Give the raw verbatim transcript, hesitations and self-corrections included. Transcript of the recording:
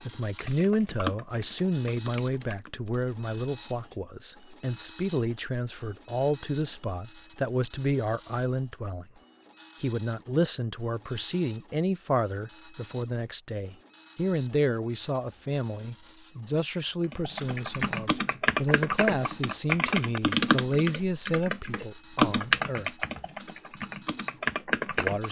With my canoe in tow, I soon made my way back to where my little flock was, and speedily transferred all to the spot that was to be our island dwelling. He would not listen to our proceeding any farther before the next day. Here and there we saw a family industriously pursuing some object, but as a class they seemed to me the laziest set of people on earth. Water